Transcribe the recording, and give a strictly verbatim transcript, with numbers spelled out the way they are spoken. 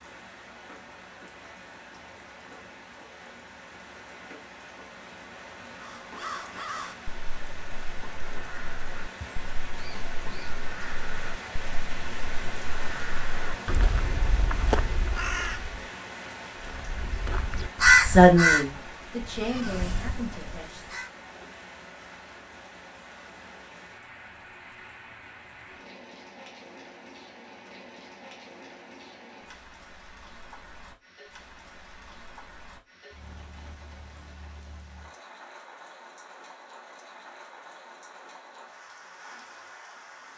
Suddenly, the chamber happened to catch.